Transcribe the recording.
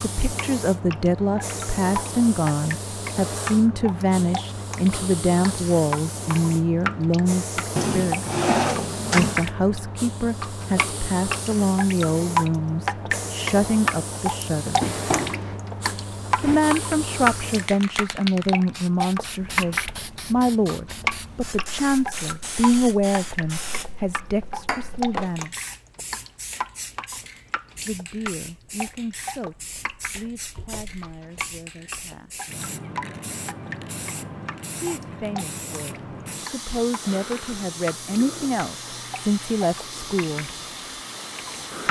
The pictures of the deadlocks past and gone have seemed to vanish into the damp walls in mere lonely spirit, as the housekeeper has passed along the old rooms, shutting up the shutters. The man from Shropshire ventures another remonstrative, "My lord," but the Chancellor, being aware of him, has dexterously vanished. The deer, looking soaked, leave quagmires where they pass. He is famous for it, supposed never to have read anything else since he left school.